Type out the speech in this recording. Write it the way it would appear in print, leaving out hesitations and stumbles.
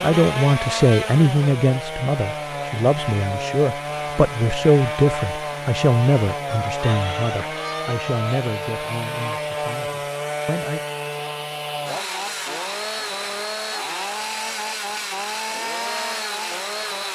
I don't want to say anything against Mother. She loves me, I'm sure, but we're so different. I shall never understand Mother. I shall never get on in society.